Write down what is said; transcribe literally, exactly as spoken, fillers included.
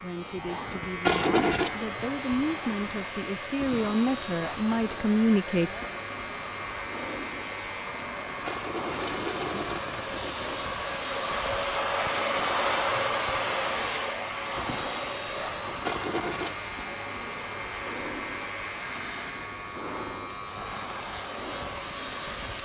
It is to be remarked that though the movement of the ethereal matter might communicate